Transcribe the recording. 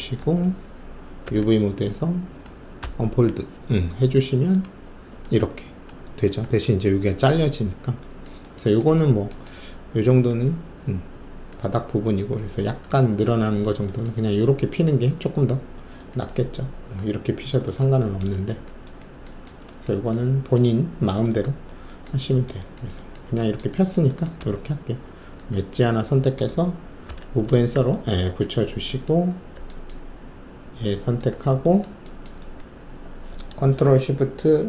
시고 UV 모드에서 언폴드 해주시면 이렇게 되죠. 대신 이제 여기가 잘려지니까. 그래서 요거는 뭐 요 정도는 바닥 부분이고, 그래서 약간 늘어나는 거 정도는 그냥 이렇게 피는 게 조금 더 낫겠죠. 이렇게 피셔도 상관은 없는데, 그래서 이거는 본인 마음대로 하시면 돼요. 그래서 그냥 이렇게 폈으니까 이렇게 할게요. 엣지 하나 선택해서 무브 앤 서로 붙여주시고, 얘 선택하고 컨트롤 쉬프트